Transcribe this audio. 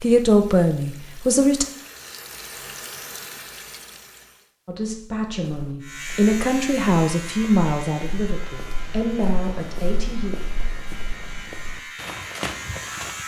Theodore Burney was a retired modest patrimony in a country house a few miles out of Liverpool, and now at 80 years.